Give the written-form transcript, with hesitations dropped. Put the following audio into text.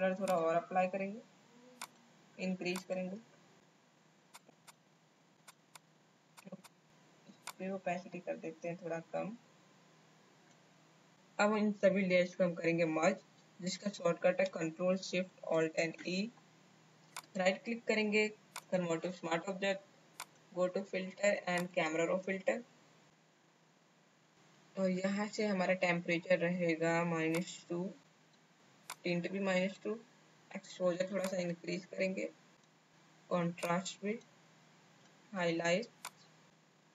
थोड़ा और अप्लाई करेंगे, इंक्रीज करेंगे, फिर ओपेसिटी कर देते हैं थोड़ा कम। अब इन सभी लेयर्स को हम करेंगे मर्ज, जिसका शॉर्टकट है Ctrl Shift Alt and E। Right click करेंगे, convert to smart object, go to filter and camera row filter, और यहाँ से हमारा टेम्परेचर रहेगा -2, टिंट भी -2, एक्सपोजर थोड़ा सा इंक्रीज करेंगे, कॉन्ट्रास्ट भी, हाईलाइट